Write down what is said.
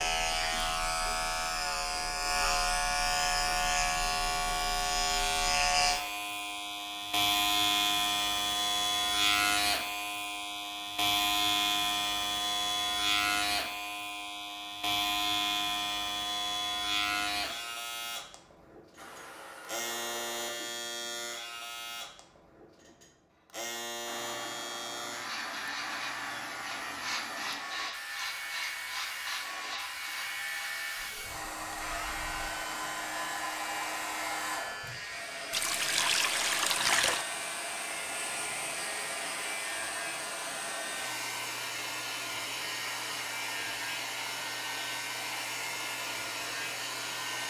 (no speech)